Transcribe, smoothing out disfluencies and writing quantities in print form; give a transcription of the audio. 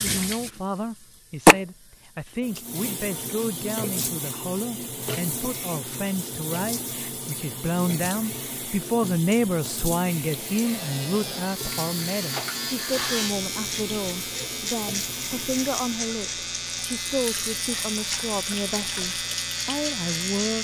No, father, he said. I think we'd best go down into the hollow and put our fence to rights, which is blown down, before the neighbor's swine get in and root up our meadow. She stood for a moment after it all. Then, her finger on her lip, she saw she would sit on the squab near Bessie. All I work